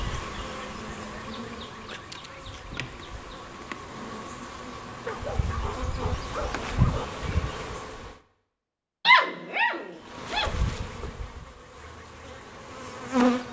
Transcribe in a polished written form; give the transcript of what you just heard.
(no speech)